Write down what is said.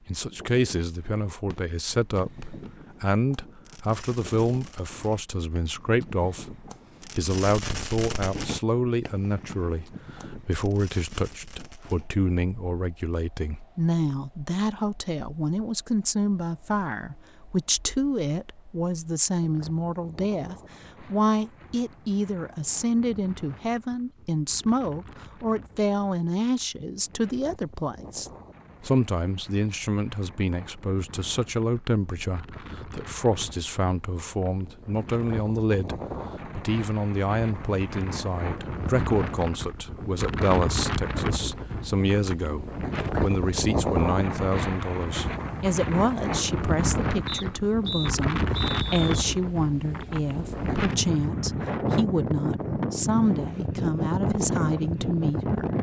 In such cases, the pianoforte is set up and, after the film of frost has been scraped off, is allowed to thaw out slowly and naturally before it is touched for tuning or regulating. Now, that hotel, when it was consumed by fire, which to it was the same as mortal death, why, it either ascended into heaven in smoke, or it fell in ashes to the other place. Sometimes the instrument has been exposed to such a low temperature that frost is found to have formed not only on the lid, but even on the iron plate inside. A record concert was at Dallas, Texas, some years ago, when the receipts were $9,000. As it was, she pressed the picture to her bosom as she wondered if, perchance, he would not someday come out of his hiding to meet her.